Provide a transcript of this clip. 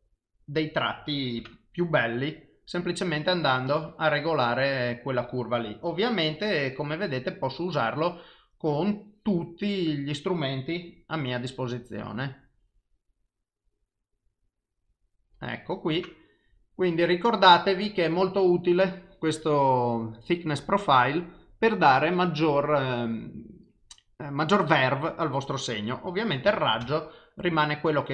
dei tratti più belli semplicemente andando a regolare quella curva lì. Ovviamente, come vedete, posso usarlo con tutti gli strumenti a mia disposizione. Ecco qui. Quindi ricordatevi che è molto utile questo thickness profile per dare maggior verve al vostro segno. Ovviamente il raggio rimane quello che